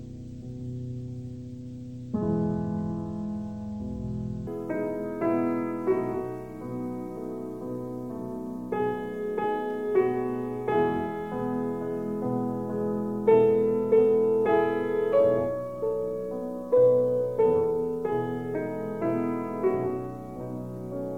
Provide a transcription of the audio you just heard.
(no speech)